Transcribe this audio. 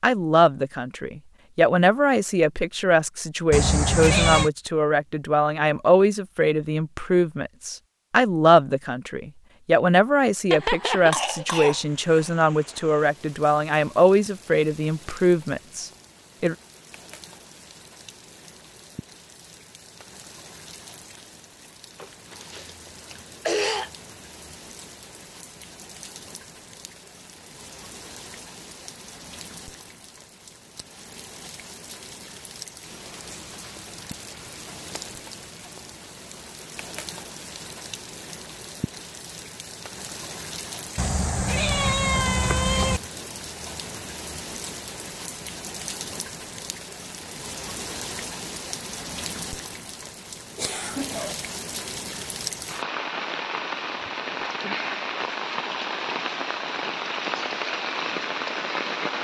I love the country. Yet whenever I see a picturesque situation chosen on which to erect a dwelling, I am always afraid of the improvements. I love the country. Yet whenever I see a picturesque situation chosen on which to erect a dwelling, I am always afraid of the improvements.